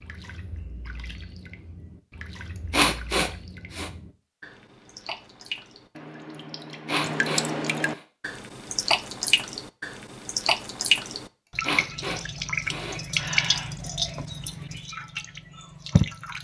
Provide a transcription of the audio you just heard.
(no speech)